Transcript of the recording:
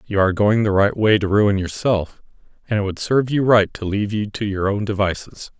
You are going the right way to ruin yourself, and it would serve you right to leave you to your own devices.